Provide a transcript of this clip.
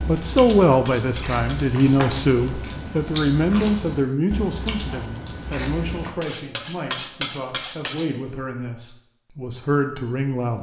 But so well by this time did he know Sue that the remembrance of their mutual sensitiveness at emotional crises might, he thought, have weighed with her in this. It was heard to ring loud.